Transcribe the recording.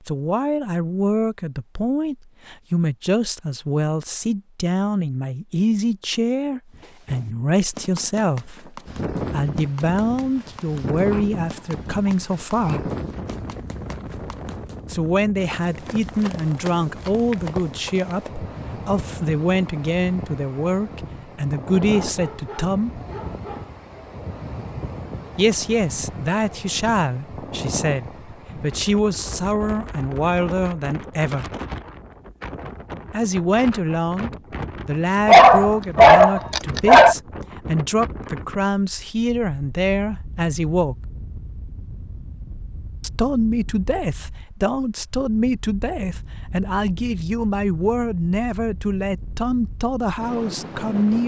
So while I work at the point, you may just as well sit down in my easy chair and rest yourself. I'll be bound you're weary after coming so far." So when they had eaten and drunk all the good cheer up, off they went again to their work, and the goody said to Tom, "Yes, that you shall," she said, but she was sourer and wilder than ever. As he went along, the lad broke a bannock to bits, and dropped the crumbs here and there as he walked. "Stone me to death, don't stone me to death, and I'll give you my word never to let Tom Totherhouse come near